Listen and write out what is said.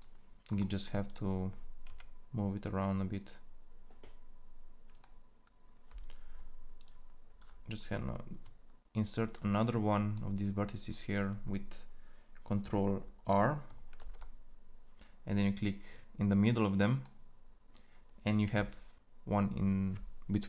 You just have to move it around a bit. Just gonna insert another one of these vertices here with Control R, and then you click in the middle of them, and you have one in between